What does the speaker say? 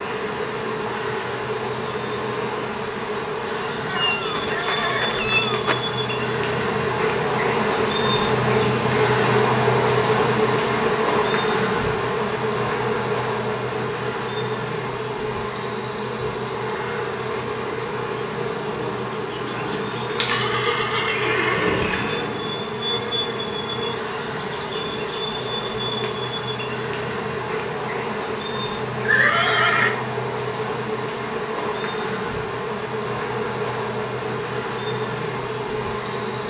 (no speech)